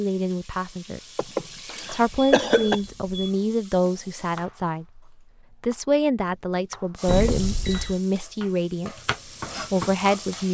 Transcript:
laden with passengers. Tarpaulins streamed over the knees of those who sat outside. This way and that the lights were blurred into a misty radiance. Overhead was